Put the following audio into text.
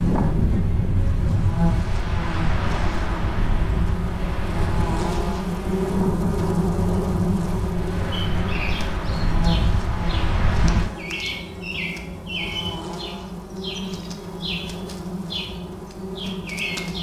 (no speech)